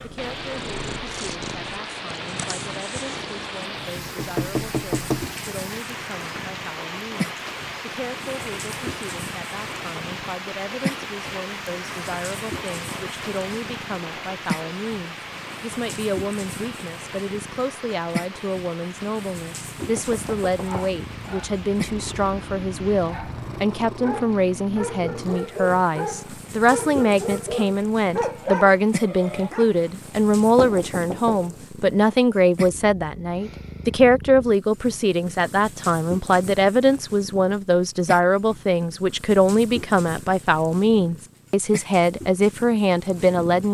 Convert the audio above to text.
The character later pursued at that time implied that evidence was one of those desirable things which could only be claimed by foul means. The character later proceeding at that time implied that evidence was one of those desirable things which could only be come at by foul means. This might be a woman's weakness, but it is closely allied to a woman's nobleness. This was the leaden weight, which had been too strong for his will, and kept him from raising his head to meet her eyes. The wrestling magnates came and went, the bargains had been concluded, and Romola returned home, but nothing grave was said that night. The character of legal proceedings at that time implied that evidence was one of those desirable things which could only be come at by foul means. His head, as if her hand had been a leaden